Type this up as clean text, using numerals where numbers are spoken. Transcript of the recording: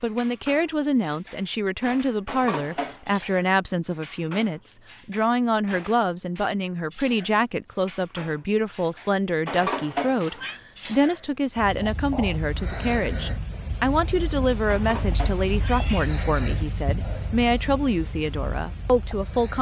But when the carriage was announced and she returned to the parlor, after an absence of a few minutes, drawing on her gloves and buttoning her pretty jacket close up to her beautiful, slender, dusky throat, Dennis took his hat and accompanied her to the carriage. "I want you to deliver a message to Lady Throckmorton for me," he said. "May I trouble you, Theodora?" Spoke to a full